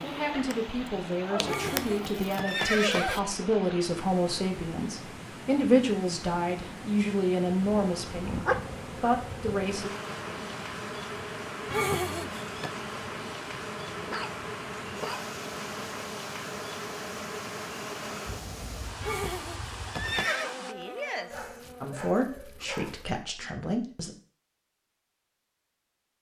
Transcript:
What happened to the people there is a tribute to the adaptation possibilities of Homo sapiens. Individuals died, usually in enormous pain, but the race... "Come forward," shrieked Catch, trembling.